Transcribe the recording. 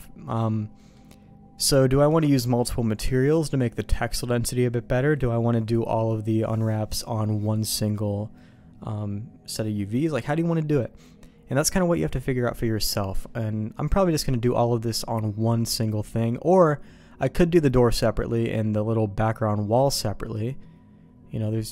So do I want to use multiple materials to make the textile density a bit better? Do I want to do all of the unwraps on one single set of UVs? Like, how do you want to do it? And that's kind of what you have to figure out for yourself. And I'm probably just going to do all of this on one single thing, or I could do the door separately and the little background wall separately. You know, there's